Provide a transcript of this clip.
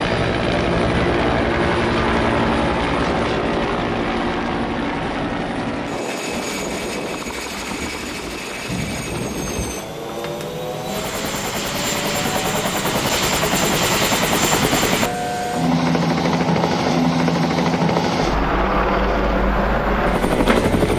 (no speech)